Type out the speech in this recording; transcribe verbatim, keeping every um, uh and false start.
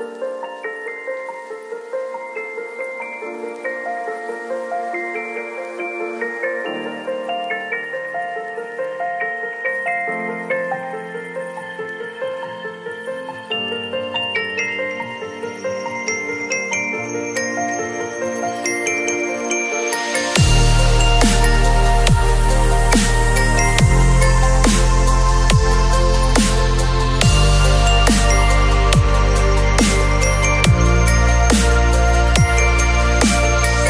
(no speech)